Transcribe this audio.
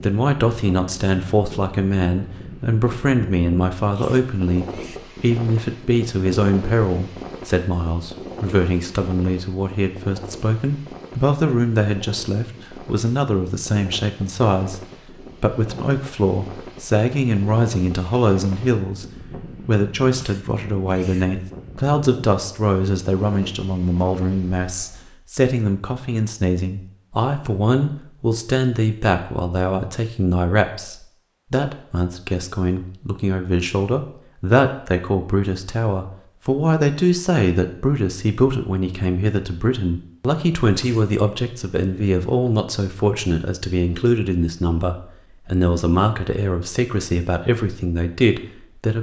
Then why doth he not stand forth like a man, and befriend me and my father openly, even if it be to his own peril?" said Myles, reverting stubbornly to what he had first spoken. Above the room they had just left was another of the same shape and size, but with an oak floor, sagging and rising into hollows and hills, where the joist had rotted away beneath. Clouds of dust rose as they rummaged along the mouldering mass, setting them coughing and sneezing. "I, for one, will stand thee back while thou art taking thy wraps." "That," answered Gascoyne, looking over his shoulder, "that they call Brutus Tower, for why they do say that Brutus he built it when he came hither to Britain." Lucky 20 were the objects of envy of all not so fortunate as to be included in this number, and there was a marked air of secrecy about everything they did that